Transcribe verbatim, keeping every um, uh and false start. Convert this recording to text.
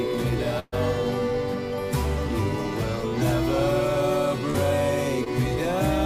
(no speech)